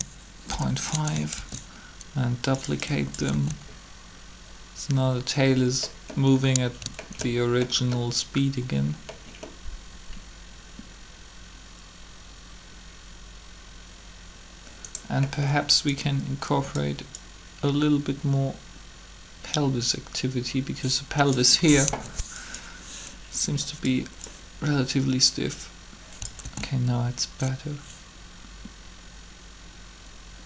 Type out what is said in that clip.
0.5 and duplicate them. So now the tail is moving at the original speed again. And perhaps we can incorporate a little bit more pelvis activity, because the pelvis here seems to be relatively stiff. Okay, now it's better.